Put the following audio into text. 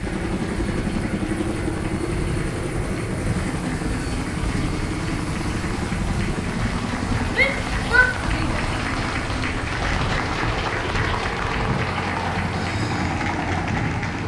(no speech)